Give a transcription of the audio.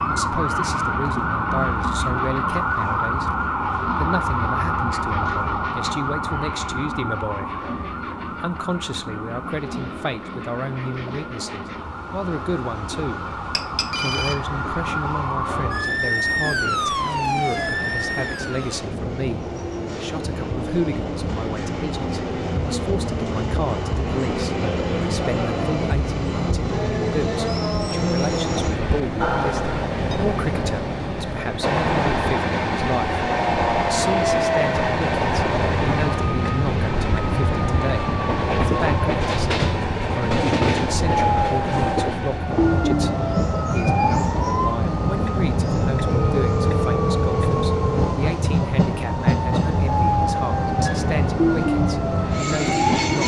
I suppose this is the reason why diaries are so rarely kept nowadays. That nothing ever happens to anybody. Just you wait till next Tuesday, my boy. Unconsciously, we are crediting fate with our own human weaknesses. Rather a good one too. So that there is an impression among my friends that there is hardly a town in Europe that has had its legacy from me. I shot a couple of hooligans on my way to business and was forced to give my card to the police. I spent the full 18 months in the boots, which were relations with a ball or cricketer is perhaps never a good figure in his life. As soon as he stands at the wickets, he knows that he is not going to make 50 today. If the bad cricketer says, or indeed the 18th century called Knights of Lockwood Richardson, he is nothing but a liar. When you read to the notable doings of famous golfers, the 18 handicap man has no envy in his heart. As he stands at the wickets, he knows that he is not